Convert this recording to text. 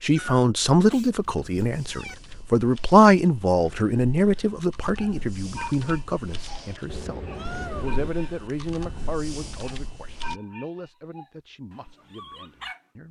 she found some little difficulty in answering it, for the reply involved her in a narrative of the parting interview between her governess and herself. It was evident that raising a McClary was out of the question, and no less evident that she must be abandoned.